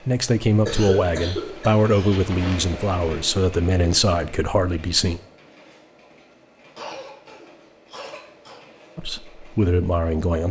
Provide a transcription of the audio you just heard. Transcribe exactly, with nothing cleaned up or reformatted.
Next they came up to a wagon, bowered over with leaves and flowers so that the men inside could hardly be seen. With an admiring glance,